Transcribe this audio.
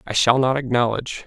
I shall not acknowledge.